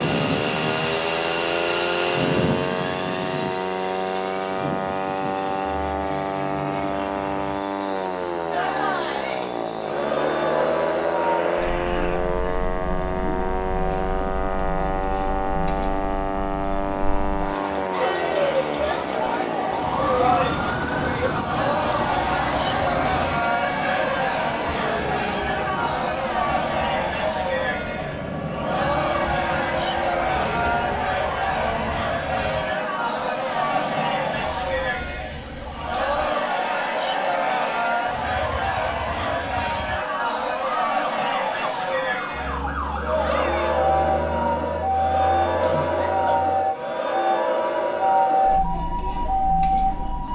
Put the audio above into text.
(no speech)